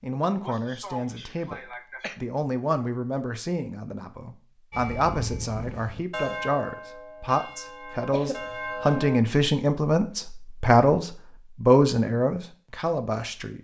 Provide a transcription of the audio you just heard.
In one corner stands a table, the only one we remember seeing on the Napo. On the opposite side are heaped up jars, pots, kettles, hunting and fishing implements, paddles, bows and arrows. Calabash Street